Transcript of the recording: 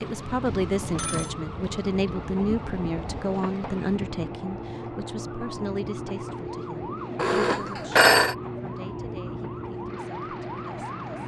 It was probably this encouragement which had enabled the new premier to go on with an undertaking which was personally distasteful to him.